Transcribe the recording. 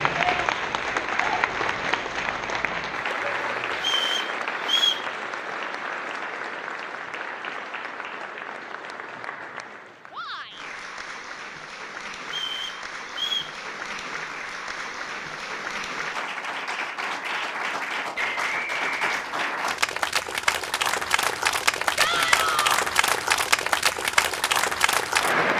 (no speech)